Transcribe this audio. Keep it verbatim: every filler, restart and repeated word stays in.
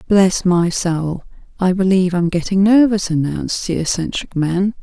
"Bless my soul, I believe I'm getting nervous," announced the eccentric man.